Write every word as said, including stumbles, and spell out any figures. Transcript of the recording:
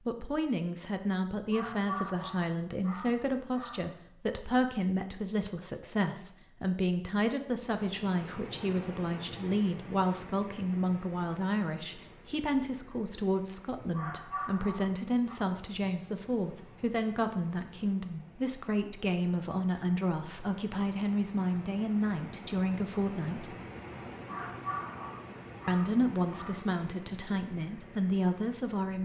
But Poynings had now put the affairs of that island in so good a posture that Perkin met with little success, and being tired of the savage life which he was obliged to lead while skulking among the wild Irish, he bent his course towards Scotland, and presented himself to James the Fourth, who then governed that kingdom. This great game of honour and ruff occupied Henry's mind day and night during a fortnight. Brandon at once dismounted to tighten it, and the others of our